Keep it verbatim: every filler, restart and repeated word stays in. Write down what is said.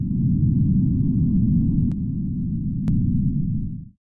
(no speech)